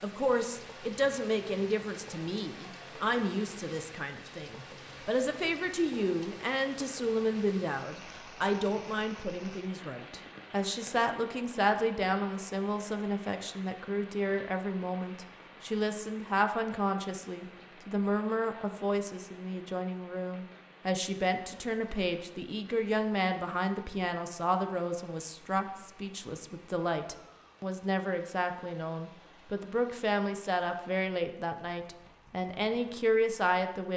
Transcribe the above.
Of course, it doesn't make any difference to me. I'm used to this kind of thing. But as a favor to you and to Suleiman bin Daud, I don't mind putting things right. As she sat looking sadly down on the symbols of an affection that grew dearer every moment, she listened, half unconsciously, to the murmur of voices in the adjoining room. As she bent to turn a page, the eager young man behind the piano saw the rose and was struck speechless with delight. It was never exactly known, but the Brooke family sat up very late that night, and any curious eye at the window